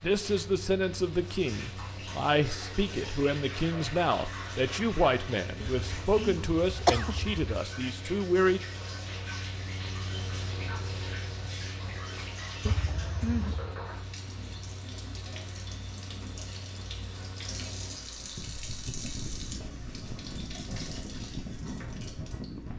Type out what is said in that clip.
This is the sentence of the king. I speak it who am the king's mouth, that you, white man, who have spoken to us and cheated us these 2 weary...